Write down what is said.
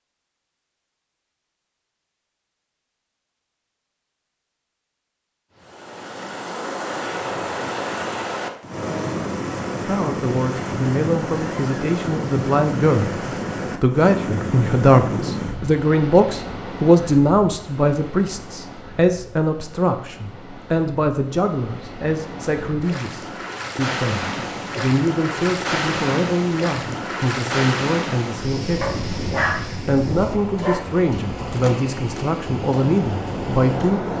Afterwards, the melancholy hesitation of the blind girl, to guide her in her darkness. The green box was denounced by the priests as an obstruction, and by the jugglers as sacrilegious. Instead, they knew themselves to be forever in love, in the same joy and the same happiness. And nothing could be stranger than this construction of an idyll by two